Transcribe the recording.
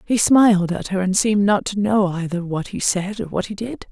He smiled at her and seemed not to know either what he said or what he did.